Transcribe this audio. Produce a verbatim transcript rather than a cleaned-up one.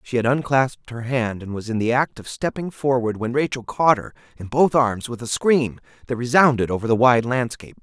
She had unclasped her hand and was in the act of stepping forward when Rachel caught her in both arms with a scream that resounded over the wide landscape.